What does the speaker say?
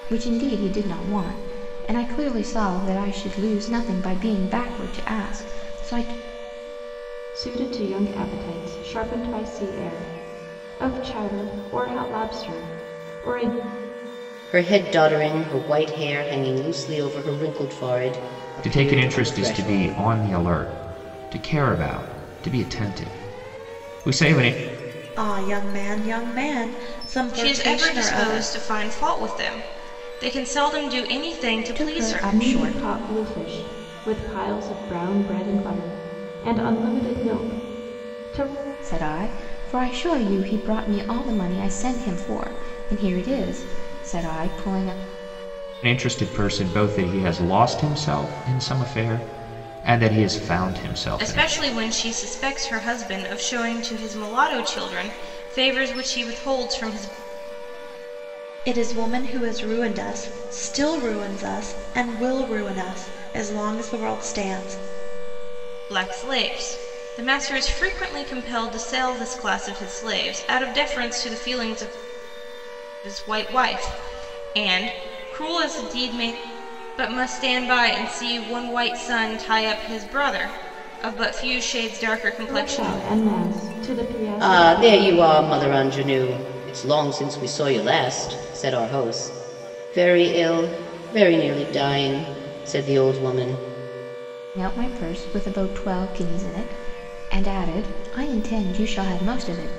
which indeed he did not want, and I clearly saw that I should lose nothing by being backward to ask, so I suited to young appetites, sharpened by sea air, of chowder, or hot lobster, or a... Her head doddering, her white hair hanging loosely over her wrinkled forehead. To take an interest is to be on the alert, to care about, to be attentive. We say when it... Ah, young man, some she is ever disposed to find fault with them. They can seldom do anything to please her. Short hot bluefish, with piles of brown bread and butter, and unlimited milk. Said I, for I assure you he brought me all the money I sent him for, and here it is, said I, pulling up. An interested person both that he has lost himself in some affair, and that he has found himself especially in it. When she suspects her husband of showing to his mulatto children favors which he withholds from his... It is woman who has ruined us, still ruins us, and will ruin us, as long as the world stands. Black slaves. The master is frequently compelled to sell this class of his slaves, out of deference to the feelings of his white wife, and, cruel as the deed may, but must stand by and see one white son tie up his brother, of but few shades darker complexion. Ah, there you are, Mother Ingenue. It's long since we saw you last, said our host. Very ill, very nearly dying, said the old woman. Out my purse with about 12 guineas in it, and added, I intend you shall have most of it.